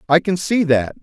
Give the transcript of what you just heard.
I can see that.